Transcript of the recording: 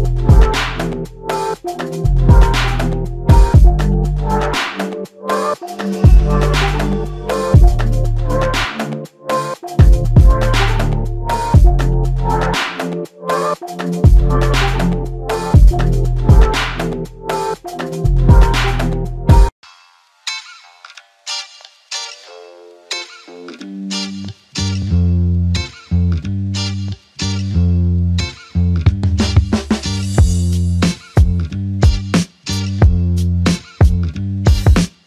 (no speech)